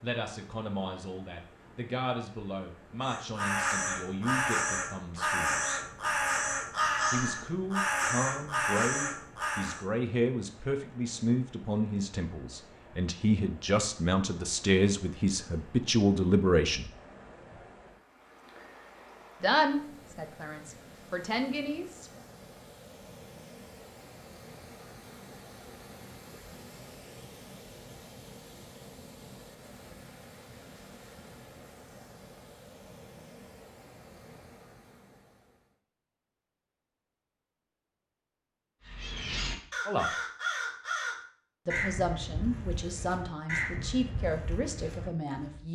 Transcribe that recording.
Let us economise all that. The guard is below. March on instantly, or you'll get the thumbs fools. He was cool, calm, grave. His grey hair was perfectly smoothed upon his temples, and he had just mounted the stairs with his habitual deliberation. "Done," said Clarence. "For 10 guineas? Hello. The presumption, which is sometimes the chief characteristic of a man of